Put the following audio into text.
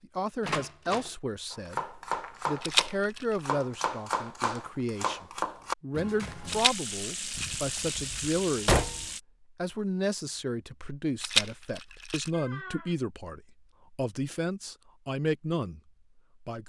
The author has elsewhere said that the character of Leatherstocking is a creation, rendered probable by such auxiliaries as were necessary to produce that effect. Is none to either party. Of defense I make none. By